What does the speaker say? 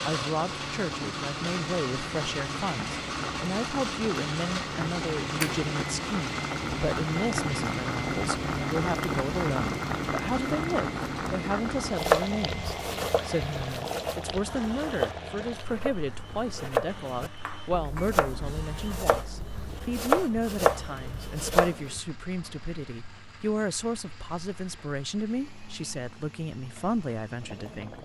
I've robbed churches, and I've made way with fresh air funds, and I've helped you in many another legitimate scheme. But in this, Mrs. Van Apples, you'll have to go it alone. But how do they work? They haven't a set of their names, said Hannah. It's worse than murder, for it is prohibited twice in the Decalogue, while murder is only mentioned once. You do know that at times, in spite of your supreme stupidity, you are a source of positive inspiration to me? She said, looking at me fondly, I ventured to think.